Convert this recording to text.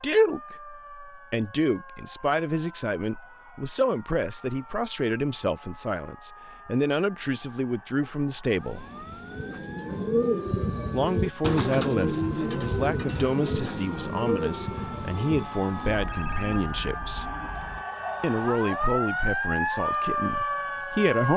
Duke!" And Duke, in spite of his excitement, was so impressed that he prostrated himself in silence, and then unobtrusively withdrew from the stable. Long before his adolescence, his lack of domesticity was ominous, and he had formed bad companionships. In a roly-poly pepper and salt kitten, he had a